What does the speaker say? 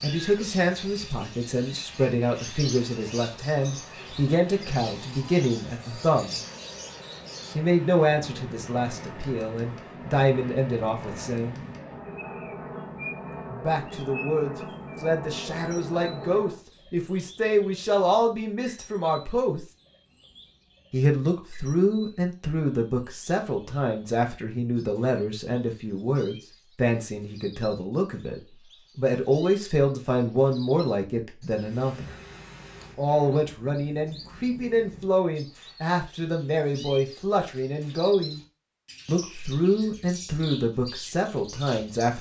and he took his hands from his pockets and, spreading out the fingers of his left hand, began to count, beginning at the thumb. He made no answer to this last appeal, and Diamond ended off with saying, "Back to the woods fled the shadows like ghosts. If we stay, we shall all be missed from our post." He had looked through and through the book several times after he knew the letters and a few words, fancying he could tell the look of it, but had always failed to find one more like it than another. All went running and creeping and flowing after the merry boy, fluttering and going. Looked through and through the book several times after